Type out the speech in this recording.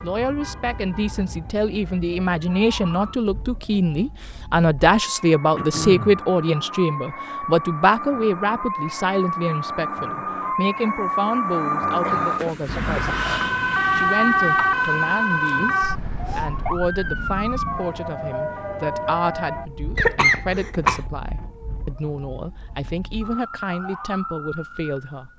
Loyal respect and decency tell even the imagination not to look too keenly and audaciously about the sacred audience chamber, but to back away rapidly, silently, and respectfully, making profound bows out of the august presence. She went to Fernandez and ordered the finest portrait of him that art had produced and credit could supply. Had known all, I think even her kindly temper would have failed her.